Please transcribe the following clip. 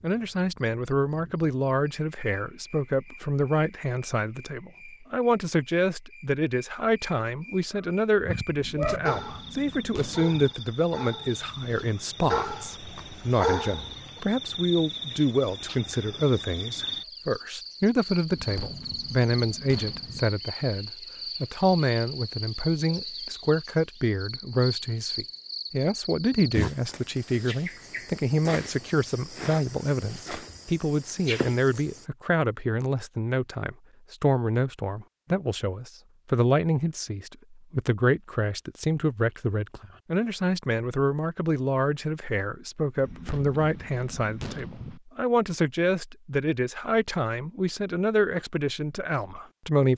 An undersized man with a remarkably large head of hair spoke up from the right-hand side of the table. I want to suggest that it is high time we sent another expedition to Alma. Safer to assume that the development is higher in spots, not in general. Perhaps we'll do well to consider other things first. Near the foot of the table, Van Emmon's agent sat at the head. A tall man with an imposing, square-cut beard rose to his feet. Yes, what did he do? Asked the chief eagerly, thinking he might secure some valuable evidence. People would see it, and there would be a crowd up here in less than no time. Storm or no storm, that will show us. For the lightning had ceased with the great crash that seemed to have wrecked the Red Cloud. An undersized man with a remarkably large head of hair spoke up from the right-hand side of the table. I want to suggest that it is high time we sent another expedition to Alma. Timoni